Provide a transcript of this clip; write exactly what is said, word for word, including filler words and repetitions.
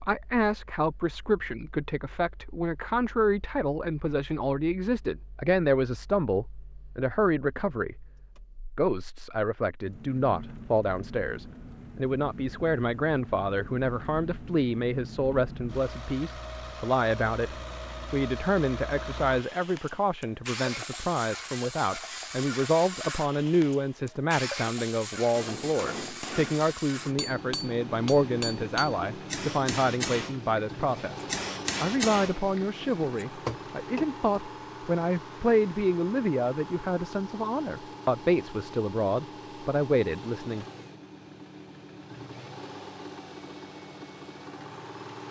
I ask how prescription could take effect when a contrary title and possession already existed. Again there was a stumble, and a hurried recovery. Ghosts, I reflected, do not fall downstairs, and it would not be square to my grandfather, who never harmed a flea, may his soul rest in blessed peace, to lie about it. We determined to exercise every precaution to prevent a surprise from without, and we resolved upon a new and systematic sounding of walls and floors, taking our clue from the efforts made by Morgan and his ally to find hiding places by this process. I relied upon your chivalry. I even thought, when I played being Olivia, that you had a sense of honor. Thought Bates was still abroad, but I waited, listening.